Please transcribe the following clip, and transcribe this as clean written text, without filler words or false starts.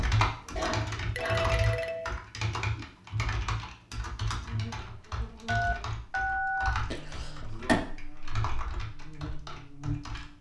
(no speech)